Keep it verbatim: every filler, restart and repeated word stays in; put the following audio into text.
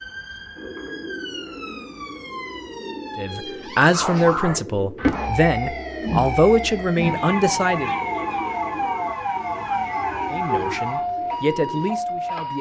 as from their principal, then, although it should remain undecided, same notion, yet at least we shall be